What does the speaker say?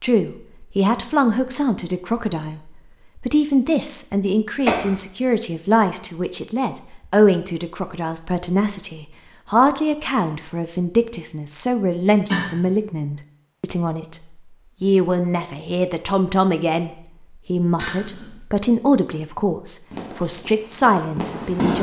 True, he had flung hooks out to the crocodile, but even this and the increased insecurity of life to which it led, owing to the crocodile's pertinacity, hardly account for a vindictiveness so relentless and malignant. Sitting on it, "You will never hear the tom-tom again," he muttered, but inaudibly of course, for strict silence had been enjoined.